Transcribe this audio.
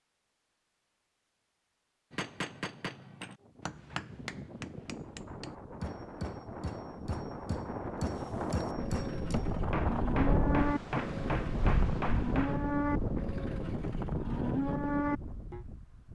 (no speech)